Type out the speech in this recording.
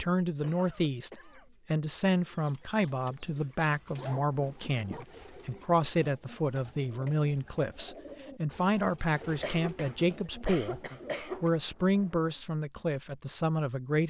turn to the northeast and descend from Kaibab to the back of Marble Canyon and cross it at the foot of the Vermilion Cliffs, and find our packers camped at Jacob's Pool, where a spring bursts from the cliff at the summit of a great